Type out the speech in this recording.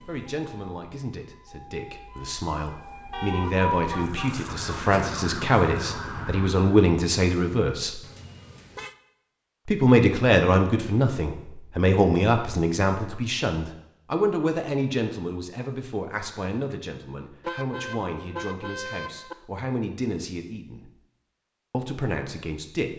"Very gentlemanlike, isn't it?" said Dick, with a smile, meaning thereby to impute it to Sir Francis's cowardice that he was unwilling to say the reverse. "People may declare that I am good for nothing, and may hold me up as an example to be shunned. I wonder whether any gentleman was ever before asked by another gentleman how much wine he had drunk in his house, or how many dinners he had eaten. Resolved to pronounce against Dick,